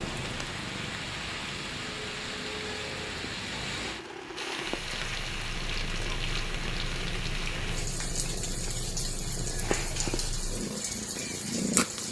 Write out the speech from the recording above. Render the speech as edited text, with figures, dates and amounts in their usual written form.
(no speech)